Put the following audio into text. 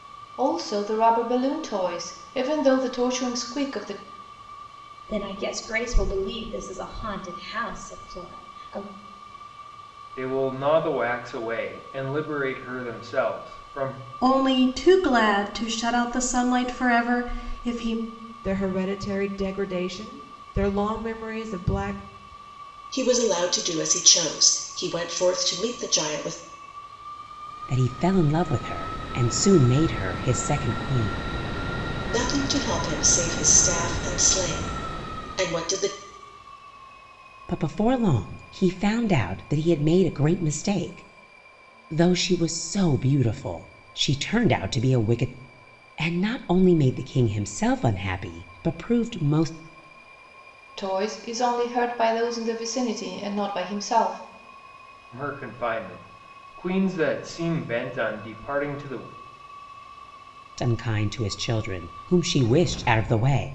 Also the rubber balloon toys, even though the torturing squeak of the... Then I guess Grace will believe this is a haunted house, said Flora. They will gnaw the wax away and liberate her themselves from... Only too glad to shut out the sunlight forever if he... Their hereditary degradation, their long memories of black... He was allowed to do as he chose. He went forth to meet the giant with... That he fell in love with her, and soon made her his second queen. Nothing to help him save his staff and sling. And what did the... But before long, he found out that he had made a great mistake. Though she was so beautiful, she turned out to be a wicked... And not only made the king himself unhappy, but proved most... Toys is only hurt by those in the vicinity and not by himself. Her confinement. Queens that seem bent on departing to the... Unkind to his children, whom she wished out of the way.